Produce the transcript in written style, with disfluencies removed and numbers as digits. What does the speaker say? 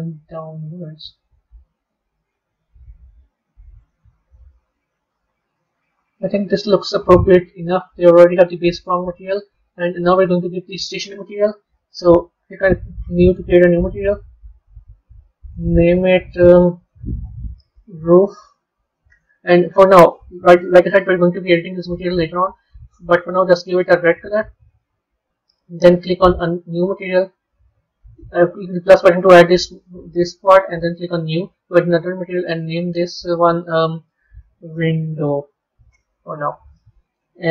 downwards. I think this looks appropriate enough. We already have the base ground material, and now we're going to give the stationary material. So if I need to create a new material, name it roof. And for now, right, like I said, we're going to be editing this material later on, but for now just give it a red color. Then click on a new material. Click the plus button to add this part, and then click on new to add another material and name this one window for now.